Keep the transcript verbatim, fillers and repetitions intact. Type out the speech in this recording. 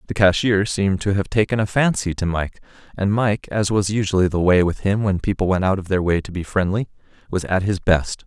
The cashier seemed to have taken a fancy to Mike, and Mike, as was usually the way with him when people went out of their way to be friendly, was at his best.